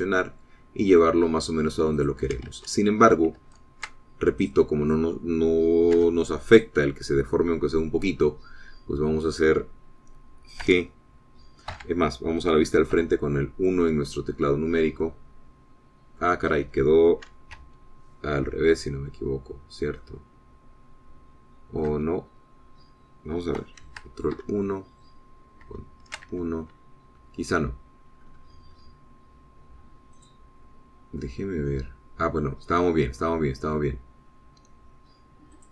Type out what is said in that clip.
y llevarlo más o menos a donde lo queremos. Sin embargo, repito, como no nos afecta el que se deforme aunque sea un poquito, pues vamos a hacer G. Es más, vamos a la vista del frente con el 1 en nuestro teclado numérico. Ah, caray, quedó al revés si no me equivoco, ¿cierto? ¿O no? Vamos a ver. Control 1. 1. Quizá no. Déjeme ver. Ah, bueno, estábamos bien.